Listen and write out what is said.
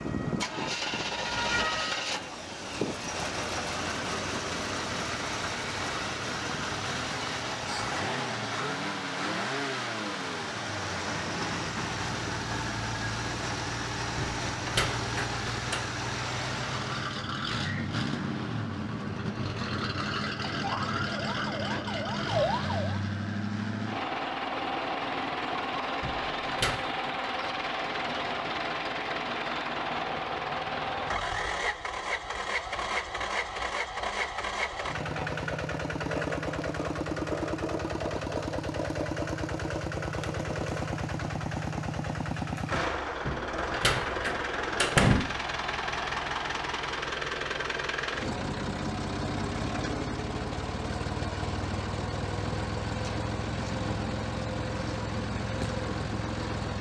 (no speech)